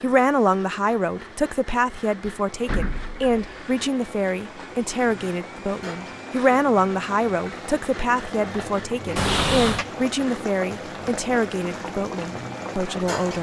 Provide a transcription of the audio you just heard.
He ran along the high road, took the path he had before taken, and, reaching the ferry, interrogated the boatman. He ran along the high road, took the path he had before taken, and, reaching the ferry, interrogated the boatman. Approachable odor.